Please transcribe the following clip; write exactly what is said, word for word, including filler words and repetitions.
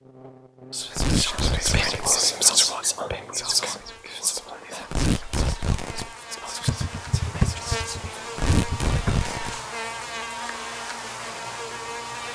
(no speech)